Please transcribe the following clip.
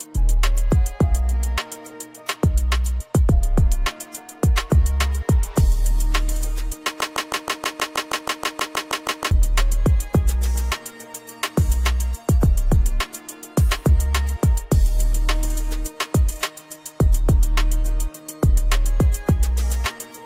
(no speech)